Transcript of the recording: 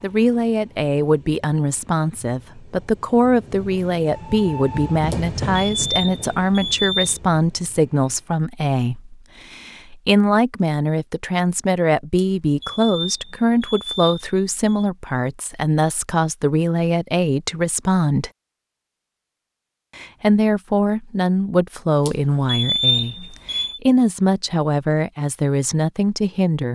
The relay at A would be unresponsive, but the core of the relay at B would be magnetized and its armature respond to signals from A. In like manner, if the transmitter at B be closed, current would flow through similar parts and thus cause the relay at A to respond, and therefore none would flow in wire A. Inasmuch, however, as there is nothing to hinder